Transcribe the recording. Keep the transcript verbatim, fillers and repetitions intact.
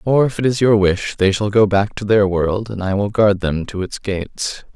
Or if it is your wish, they shall go back to their world, and I will guard them to its gates.